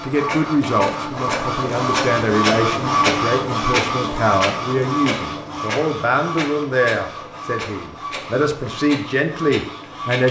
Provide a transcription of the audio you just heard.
To get good results, we must properly understand the relations to great impersonal power we are using. "The whole band is unthere," said he. "Let us proceed gently, and as